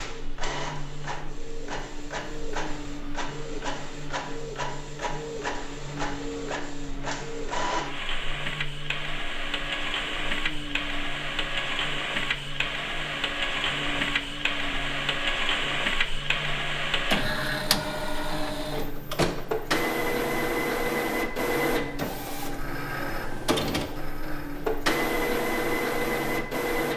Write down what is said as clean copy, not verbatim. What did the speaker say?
(no speech)